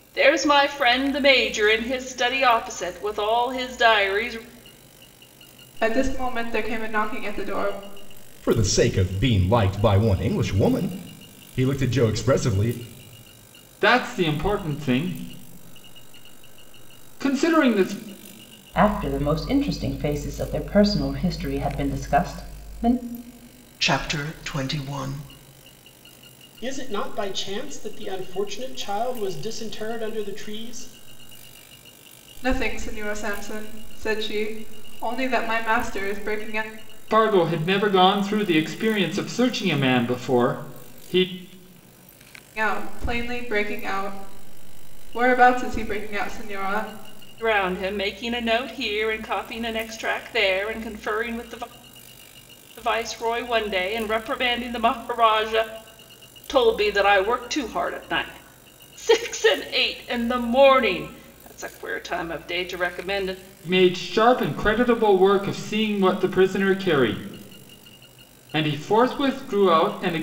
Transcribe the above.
There's my friend the Major in his study opposite, with all his diaries. At this moment there came a knocking at the door. For the sake of being liked by one English woman. He looked at Joe expressively. That's the important thing. Considering this... After the most interesting phases of their personal history had been discussed, then... Chapter 21. Is it not by chance that the unfortunate child was disinterred under the trees? Nothing, Senora Sampson, said she. Only that my master is breaking out. Fargo had never gone through the experience of searching a man before. Plainly breaking out. Whereabouts is he breaking out, Senora? Around him, making a note here and copying an extract there and conferring with the Viceroy one day and reprimanding the Maharaja. Told me that I worked too hard at night. 6 and 8 in the morning. That's a queer time of day to recommend it. Made sharp and creditable work of seeing what the prisoner carried. And he forthwith drew out and